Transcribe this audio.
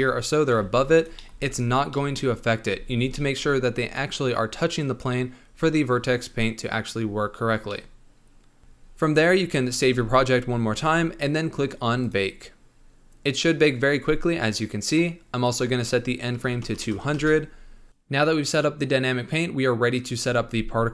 or so, they're above it, it's not going to affect it. You need to make sure that they actually are touching the plane for the Vertex paint to actually work correctly. From there, you can save your project one more time and then click on Bake. It should bake very quickly, as you can see. I'm also going to set the end frame to 200. Now that we've set up the dynamic paint, we are ready to set up the particle